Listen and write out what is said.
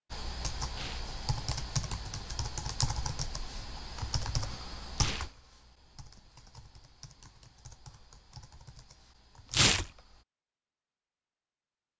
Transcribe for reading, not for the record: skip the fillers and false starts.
(no speech)